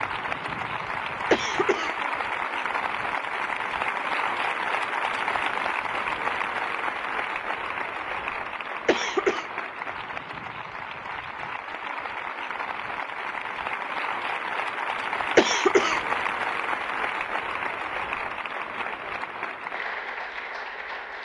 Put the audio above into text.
(no speech)